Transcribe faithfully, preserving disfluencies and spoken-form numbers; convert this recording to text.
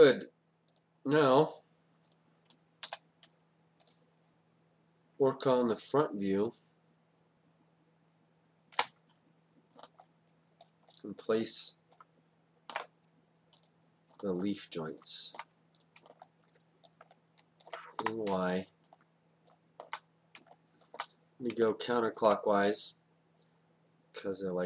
Good. Now, work on the front view and place the leaf joints. Hitting Y. Let me go counterclockwise because I like